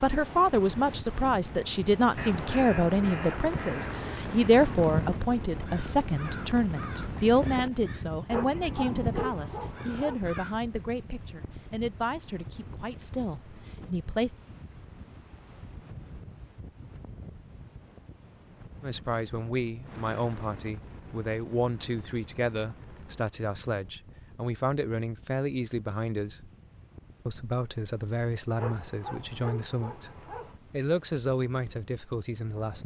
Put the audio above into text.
But her father was much surprised that she did not seem to care about any of the princes. He therefore appointed a second tournament. The old man did so, and when they came to the palace he hid her behind the great picture and advised her to keep quite still, and he placed... I was surprised when we, my own party, with a 1, 2, 3 together, started our sledge, and we found it running fairly easily behind us. Close about us are the various landmasses which adjoin the summit. It looks as though we might have difficulties in the last